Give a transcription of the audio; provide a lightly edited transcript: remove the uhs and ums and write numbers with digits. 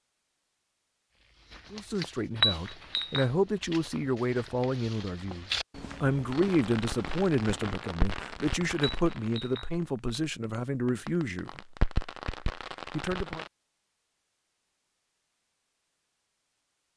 We'll soon straighten it out, and I hope that you will see your way to falling in with our views. I'm grieved and disappointed, Mr. Montgomery, that you should have put me into the painful position of having to refuse you. He turned upon